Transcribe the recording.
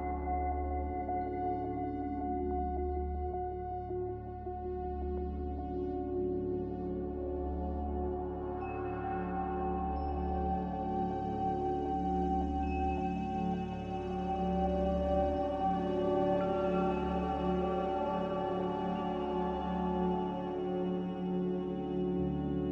(no speech)